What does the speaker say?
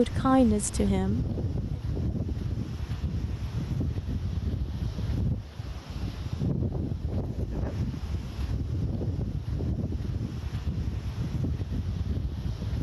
kindness to him.